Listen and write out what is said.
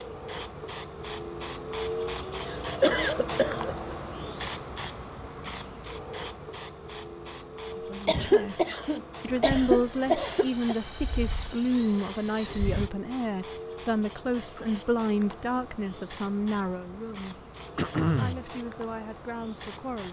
It resembled less even the thickest gloom of a night in the open air than the close and blind darkness of some narrow room. I left you as though I had grounds for quarrelling.